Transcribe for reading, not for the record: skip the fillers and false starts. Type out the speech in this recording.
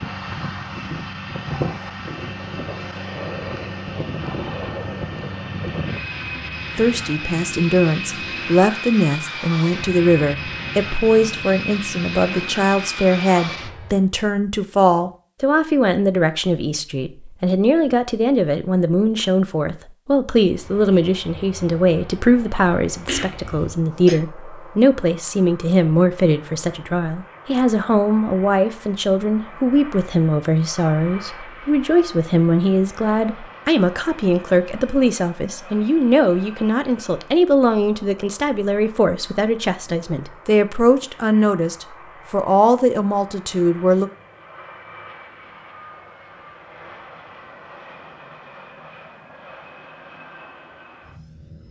Thirsty past endurance, left the nest and went to the river. It poised for an instant above the child's fair head, then turned to fall. So off he went in the direction of East Street, and had nearly got to the end of it when the moon shone forth. Well pleased, the little magician hastened away to prove the powers of the spectacles in the theatre, no place seeming to him more fitted for such a trial. He has a home, a wife, and children, who weep with him over his sorrows, who rejoice with him when he is glad. I am a copying clerk at the police office, and you know you cannot insult any belonging to the constabulary force without a chastisement. They approached unnoticed, for all the multitude were looking.